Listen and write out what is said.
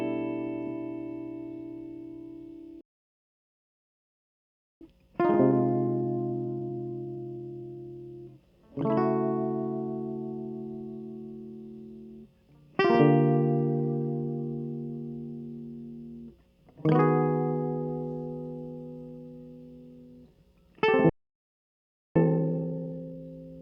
(no speech)